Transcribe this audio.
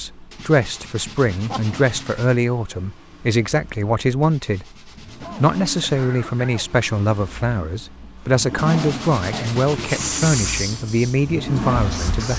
dressed for spring and dressed for early autumn, is exactly what is wanted. Not necessarily from any special love of flowers, but as a kind of bright and well-kept furnishing of the immediate environment of the